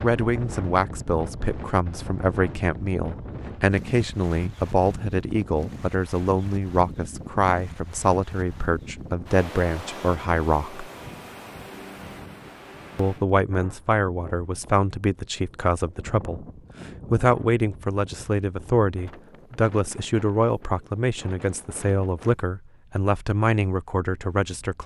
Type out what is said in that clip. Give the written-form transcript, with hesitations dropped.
Red wings and waxbills pick crumbs from every camp meal, and occasionally a bald-headed eagle utters a lonely, raucous cry from solitary perch of dead branch or high rock. The white men's firewater was found to be the chief cause of the trouble. Without waiting for legislative authority, Douglas issued a royal proclamation against the sale of liquor and left a mining recorder to register